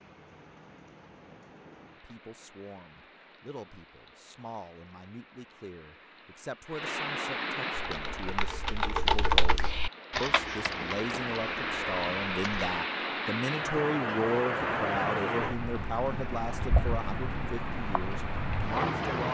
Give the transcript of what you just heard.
People swarmed. Little people, small and minutely clear, except where the sunset touched them to indistinguishable gold. First this blazing electric star, and then that, the minatory roar of the crowd over whom their power had lasted for 150 years, plunged along